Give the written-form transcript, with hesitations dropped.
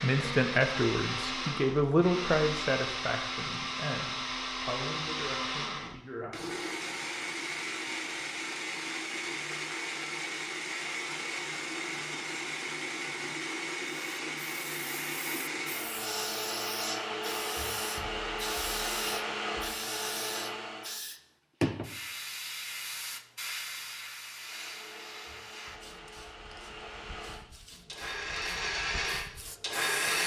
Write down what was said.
An instant afterwards, he gave a little cry of satisfaction and, following the direction of eager eyes,